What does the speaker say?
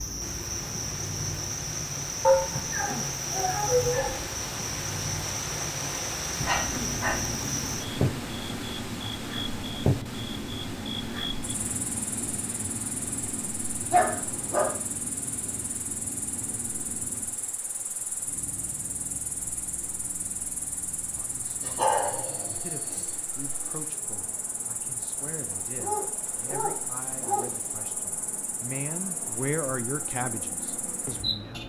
Reproachful. I can swear they did. Every eye read the question. Man, where are your cabbages? Because we know.